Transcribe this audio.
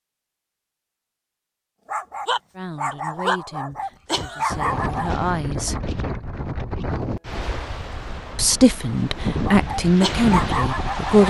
Round and weighed him, so to say, with her eyes. Stiffened, acting mechanically, according